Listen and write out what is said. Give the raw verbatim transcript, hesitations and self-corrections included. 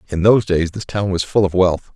In those days, this town was full of wealth.